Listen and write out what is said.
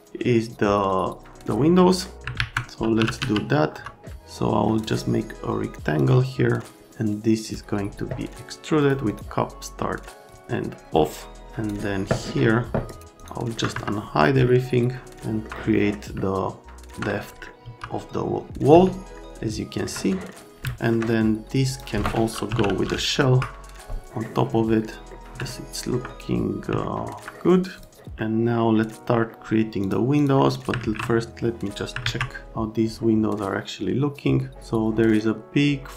is the windows. So let's do that. So I will just make a rectangle here, and this is going to be extruded with cup start and off. And then here I'll just unhide everything and create the depth of the wall, as you can see. And then this can also go with a shell on top of it, as it's looking good. And now let's start creating the windows, but first let me just check how these windows are actually looking. So there is a big